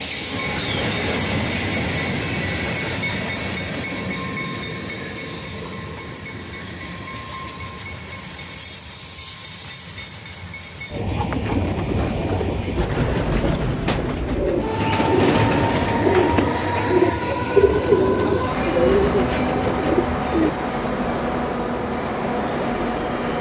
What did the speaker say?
(no speech)